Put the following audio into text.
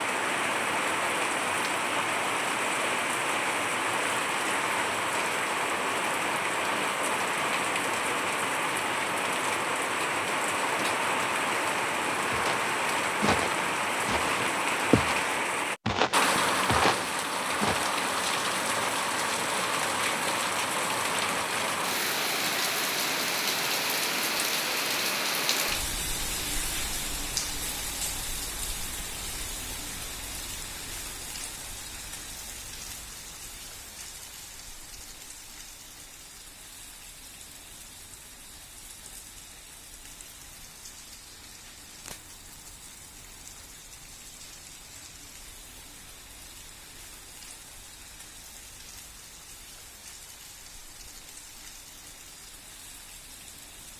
(no speech)